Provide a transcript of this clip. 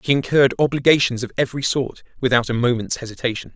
He incurred obligations of every sort without a moment's hesitation.